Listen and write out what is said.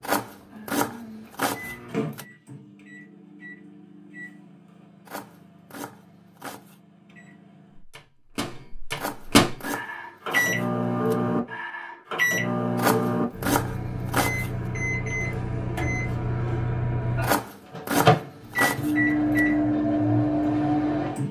(no speech)